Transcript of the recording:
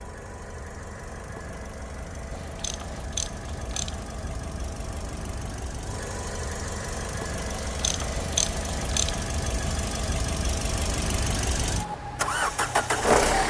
(no speech)